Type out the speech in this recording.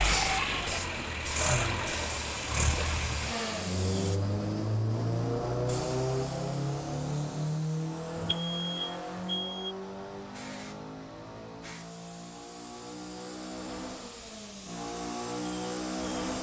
(no speech)